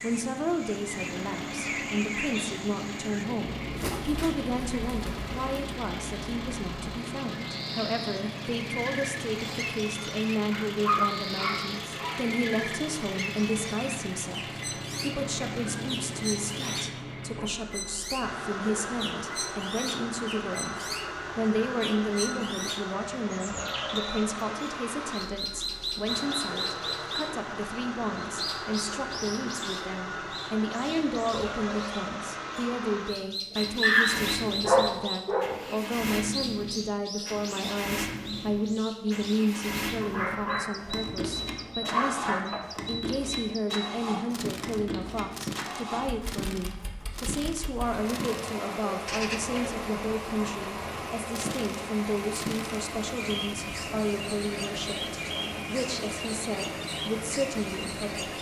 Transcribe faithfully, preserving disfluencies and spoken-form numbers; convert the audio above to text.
When several days had elapsed, and the prince did not return home, people began to wonder why it was that he was not to be found. However, they told the state of the case to a man who lived on the mountains. Then he left his home and disguised himself. He put shepherd's boots to his feet, took a shepherd's staff in his hand, and went into the world. When they were in the neighborhood of the watermill, the prince halted his attendants, went inside, cut up the three wands, and struck the roots with them, and the iron door opened at once. The other day, I told Mister So-and-so that, although my son were to die before my eyes, I would not be the means of killing a fox on purpose, but asked him, in case he heard of any hunter killing a fox, to buy it for me. The saints who are a little too above are the saints of the whole country, as distinct from those who for special deeds are locally worshipped, which, as he said, would certainly have